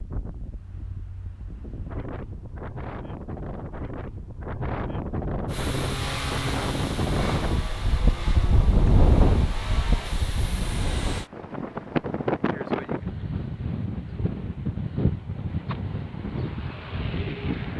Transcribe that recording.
(no speech)